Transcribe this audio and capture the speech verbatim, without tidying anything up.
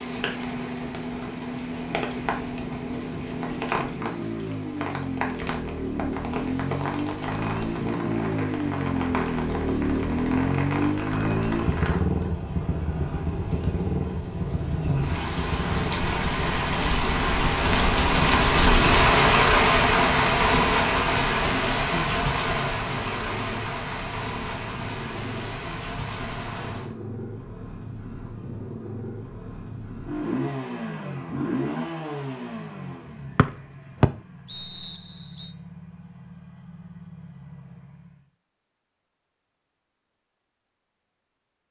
(no speech)